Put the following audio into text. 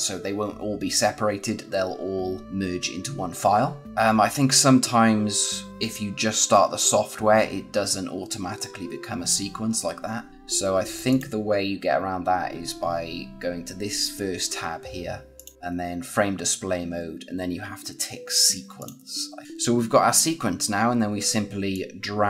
so they won't all be separated, they'll all merge into one file. I think sometimes if you just start the software, it doesn't automatically become a sequence like that. So I think the way you get around that is by going to this first tab here, and then frame display mode, and then you have to tick sequence. So we've got our sequence now, and then we simply drag